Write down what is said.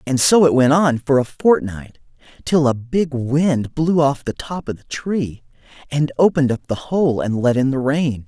And so it went on for a fortnight, till a big wind blew off the top of the tree and opened up the hole and let in the rain.